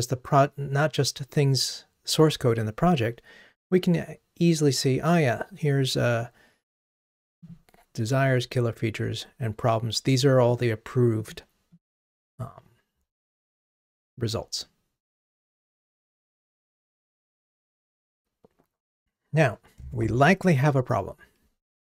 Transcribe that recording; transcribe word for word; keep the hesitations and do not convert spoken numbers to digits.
the pro not just things source code in the project, we can easily see, oh yeah, here's uh, desires, killer features, and problems. These are all the approved um, results. Now, we likely have a problem.